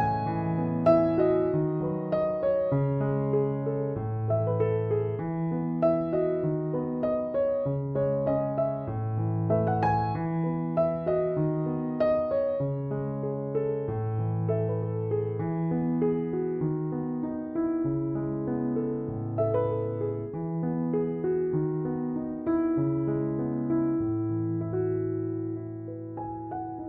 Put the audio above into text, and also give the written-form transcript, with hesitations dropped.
(no speech)